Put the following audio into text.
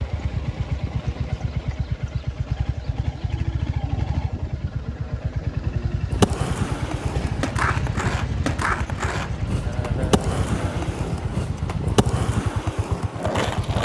(no speech)